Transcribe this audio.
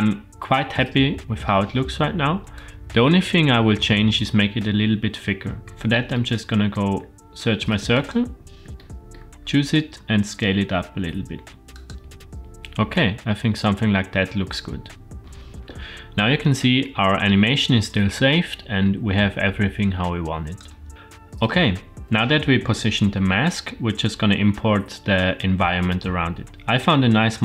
I'm quite happy with how it looks right now. The only thing I will change is make it a little bit thicker. For that I'm just gonna go search my circle, choose it and scale it up a little bit. Okay, I think something like that looks good. Now you can see our animation is still saved and we have everything how we want it. Okay, now that we positioned the mask, we're just gonna import the environment around it. I found a nice